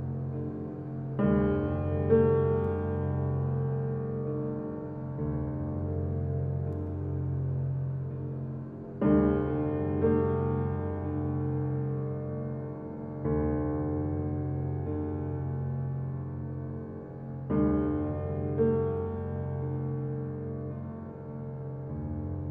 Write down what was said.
(no speech)